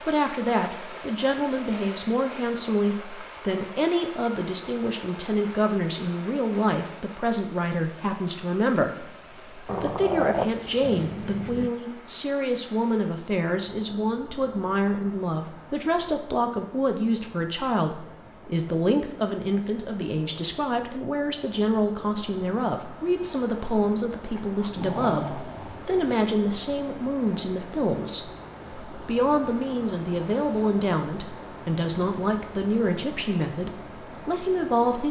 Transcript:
but after that the gentleman behaves more handsomely than any of the distinguished lieutenant governors in real life the present writer happens to remember. The figure of Aunt Jane, the queenly, serious woman of affairs, is one to admire and love. The dressed-up block of wood used for a child is the length of an infant of the age described, and wears the general costume thereof. Read some of the poems of the people listed above, then imagine the same moods in the films. Beyond the means of the available endowment, and does not like the near Egyptian method, let him evolve his